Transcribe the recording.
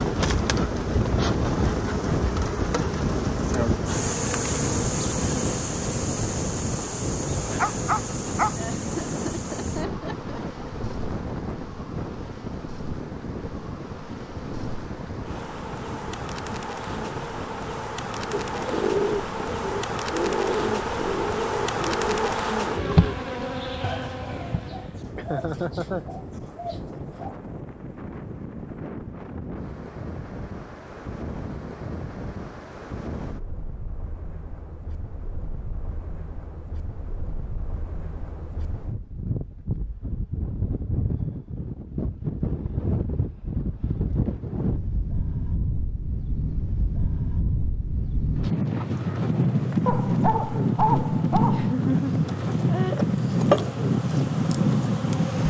(no speech)